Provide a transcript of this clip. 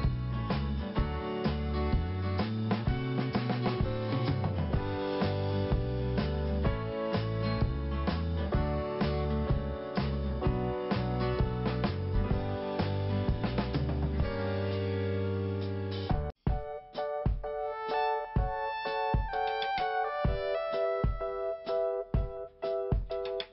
(no speech)